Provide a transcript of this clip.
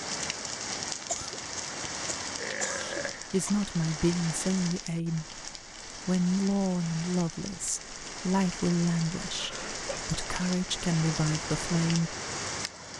Is not my business only aim? When lorn and loveless, life will languish, but courage can revive the flame.